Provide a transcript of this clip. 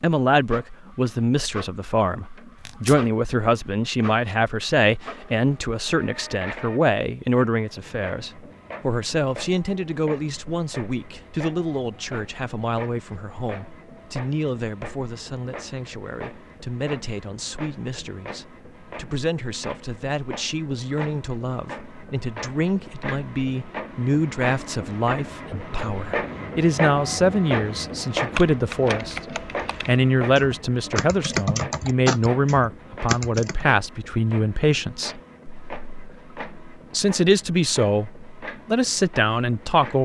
Emma Ladbruk was the mistress of the farm. Jointly with her husband, she might have her say, and to a certain extent her way, in ordering its affairs. For herself, she intended to go at least once a week to the little old church half a mile away from her home, to kneel there before the sunlit sanctuary, to meditate on sweet mysteries, to present herself to that which she was yearning to love, and to drink, it might be, new draughts of life and power. It is now 7 years since you quitted the forest, and in your letters to Mr. Heatherstone, you made no remark upon what had passed between you and Patience. Since it is to be so, let us sit down and talk over